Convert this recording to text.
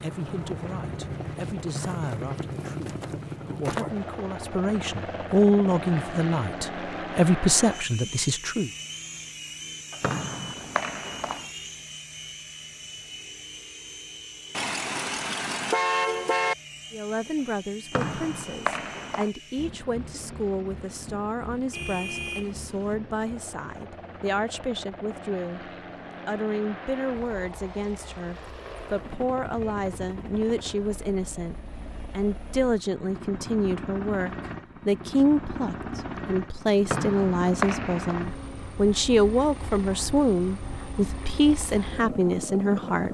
every hint of right, every desire after the truth, whatever we call aspiration, all longing for the light, every perception that this is true. The 11 brothers were princes, and each went to school with a star on his breast and a sword by his side. The archbishop withdrew, uttering bitter words against her, but poor Eliza knew that she was innocent, and diligently continued her work. The king plucked and placed in Eliza's bosom. When she awoke from her swoon, with peace and happiness in her heart,